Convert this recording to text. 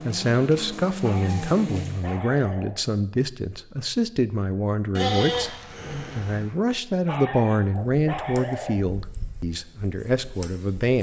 A sound of scuffling and tumbling on the ground at some distance assisted my wandering wits, and I rushed out of the barn and ran toward the field, under escort of a band.